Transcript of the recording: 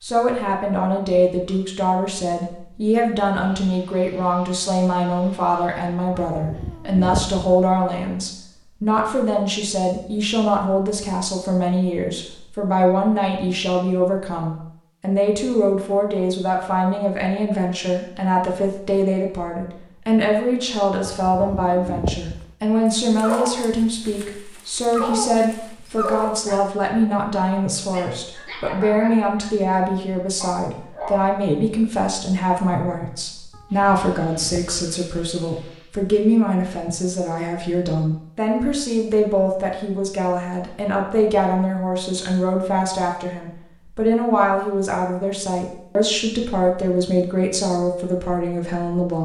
So it happened on a day the duke's daughter said, Ye have done unto me great wrong to slay mine own father and my brother, and thus to hold our lands. Not for then, she said, ye shall not hold this castle for many years, for by one night ye shall be overcome. And they two rode 4 days without finding of any adventure, and at the 5th day they departed, and every each held as fell them by adventure. And when Sir Melias heard him speak, Sir, he said, for God's love let me not die in this forest, but bear me unto the abbey here beside, that I may be confessed and have my rights. Now, for God's sake, said Sir Percival, forgive me mine offences that I have here done. Then perceived they both that he was Galahad, and up they gat on their horses, and rode fast after him. But in a while he was out of their sight. As should depart, there was made great sorrow for the parting of Helen le Blanc.